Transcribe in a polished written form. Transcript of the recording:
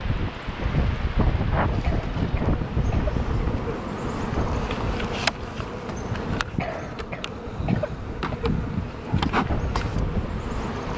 (no speech)